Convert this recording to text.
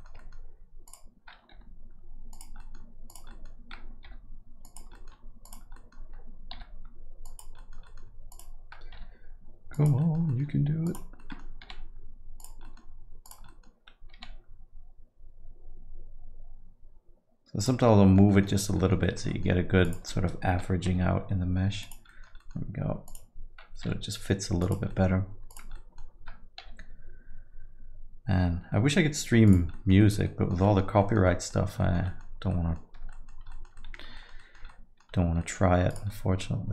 Come on, you can do it. So sometimes I'll move it just a little bit so you get a good sort of averaging out in the mesh. There we go. So it just fits a little bit better. And I wish I could stream music, but with all the copyright stuff, I don't want to try it, unfortunately.